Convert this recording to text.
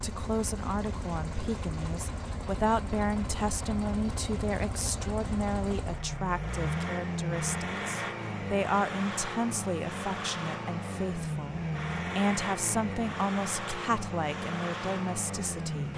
to close an article on Pekingese without bearing testimony to their extraordinarily attractive characteristics. They are intensely affectionate and faithful, and have something almost cat-like in their domesticity.